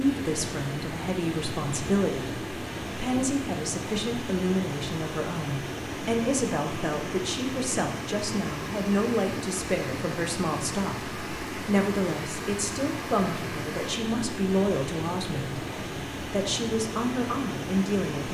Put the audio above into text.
this friend a heavy responsibility. Pansy had a sufficient illumination of her own, and Isabel felt that she herself just now had no light to spare from her small stock. Nevertheless, it still clung to her that she must be loyal to Osmond, that she was on her honor in dealing with